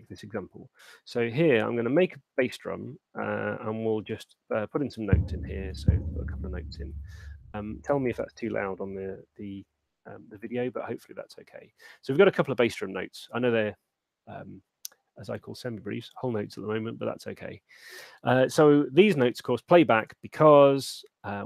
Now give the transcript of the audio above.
this example. So here I'm going to make a bass drum and we'll just put in some notes in here. So put a couple of notes in. Tell me if that's too loud on the video, but hopefully that's okay. So we've got a couple of bass drum notes. I know they're as I call semi-briefs, whole notes at the moment, but that's okay. So these notes, of course, play back because